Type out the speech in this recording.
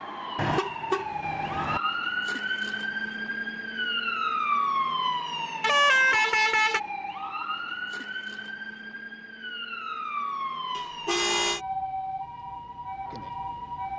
(no speech)